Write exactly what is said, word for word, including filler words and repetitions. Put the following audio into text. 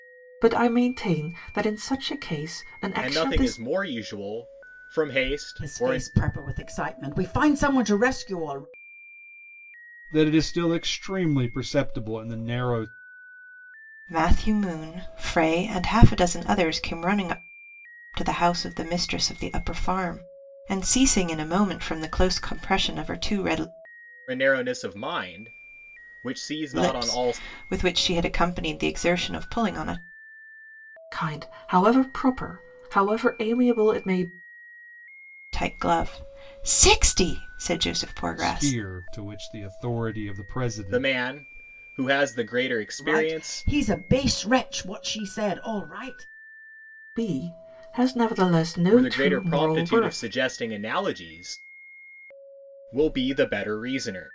But I maintain that in such a case an action and nothing is more usual from haste his or face purple with excitement. We find someone to rescue all that it is still extremely perceptible in the narrow. Matthew Moon, Frey, and half a dozen others came running up to the house of the mistress of the upper farm, and ceasing in a moment from the close compression of her two red a narrowness of mind, which sees not on all with which she had accompanied the exertion of pulling on a kind, however proper, however amiable it may be, tight glove. Sixty, said Joseph Poorgrass. Fear to which the authority of the president, the man who has the greater experience, right. He's a base wretch, what she said, all right. B has nevertheless no or the greater promptitude of suggesting analogies, will be the better reasoner.